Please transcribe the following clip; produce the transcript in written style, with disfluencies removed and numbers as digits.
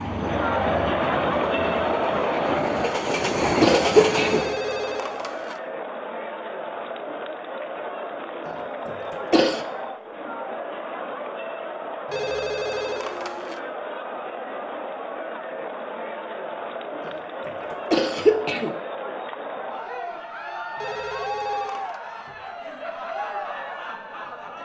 (no speech)